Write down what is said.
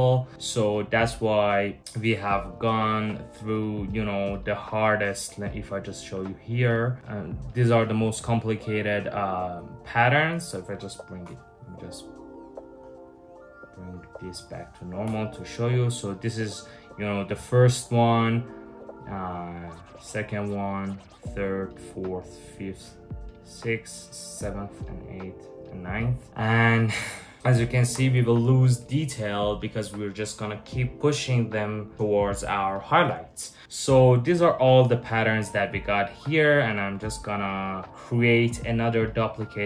So that's why we have gone through, you know, the hardest. If I just show you here, these are the most complicated patterns. So if I just bring this back to normal to show you. So this is, you know, the first one, second one, third, fourth, fifth, 6th, 7th, and 8th, and 9th. And as you can see, we will lose detail because we're just gonna keep pushing them towards our highlights. So these are all the patterns that we got here, and I'm just gonna create another duplicate